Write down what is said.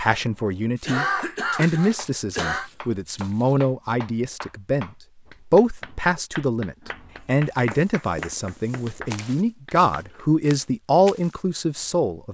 passion for unity, and mysticism with its mono-ideistic bent, both pass to the limit and identify the something with a unique God who is the all-inclusive soul of